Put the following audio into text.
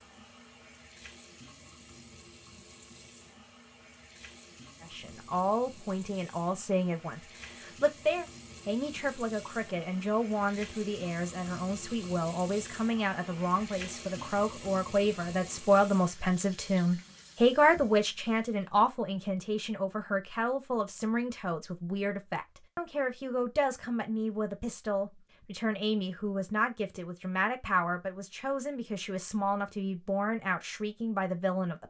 All pointing and all saying at once. Look there! Amy chirped like a cricket, and Jo wandered through the airs at her own sweet will, always coming out at the wrong place with a croak or a quaver that spoiled the most pensive tune. Hagar the witch chanted an awful incantation over her kettle full of simmering toads with weird effect. I don't care if Hugo does come at me with a pistol, returned Amy, who was not gifted with dramatic power, but was chosen because she was small enough to be borne out shrieking by the villain of the